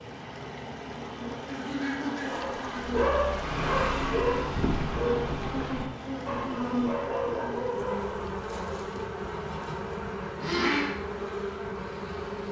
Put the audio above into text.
(no speech)